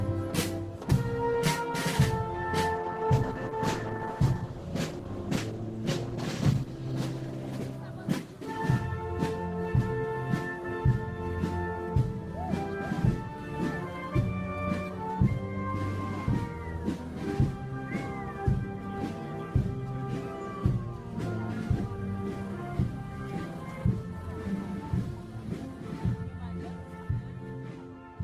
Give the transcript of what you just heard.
(no speech)